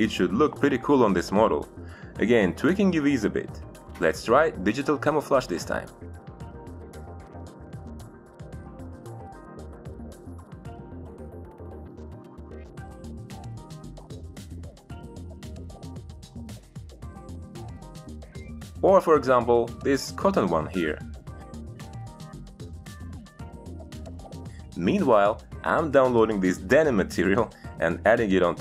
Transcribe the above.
it should look pretty cool on this model. Again, tweaking UVs a bit. Let's try digital camouflage this time. Or for example, this cotton one here. Meanwhile, I'm downloading this denim material and adding it on